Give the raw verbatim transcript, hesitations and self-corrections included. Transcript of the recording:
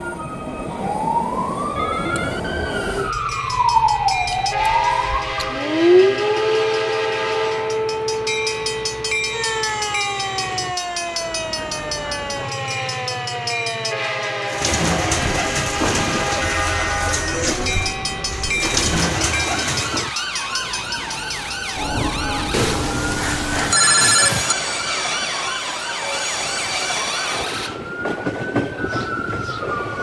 (no speech)